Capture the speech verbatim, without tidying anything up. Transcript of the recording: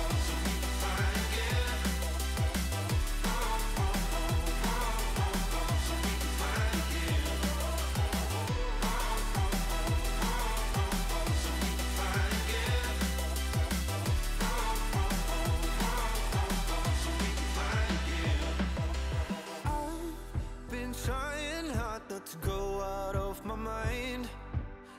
To go out of my mind,